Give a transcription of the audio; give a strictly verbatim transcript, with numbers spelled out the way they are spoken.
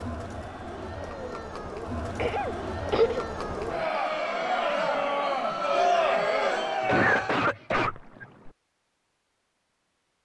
(no speech)